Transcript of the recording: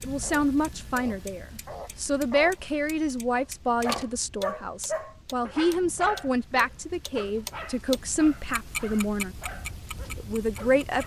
It will sound much finer there. So the bear carried his wife's body to the storehouse, while he himself went back to the cave to cook some pap for the mourner. With a great effort,